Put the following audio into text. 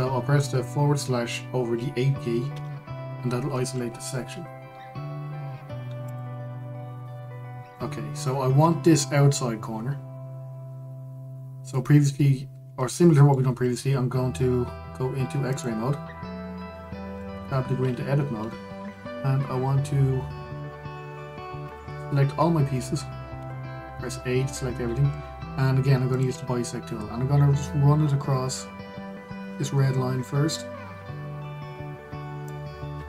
I'll press the / over the 8 key, and that'll isolate the section. Okay, so I want this outside corner. So previously, or similar to what we've done previously, I'm going to go into X-ray mode, tap to go into edit mode, and I want to select all my pieces, press A to select everything, and again I'm going to use the bisect tool, and I'm going to just run it across this red line first.